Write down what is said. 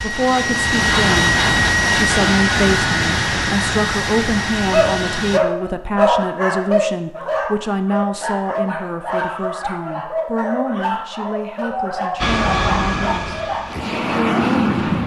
Before I could speak again, she suddenly faced me and struck her open hand on the table with a passionate resolution which I now saw in her for the first time. For a moment she lay helpless and trembling on my breast. For a moment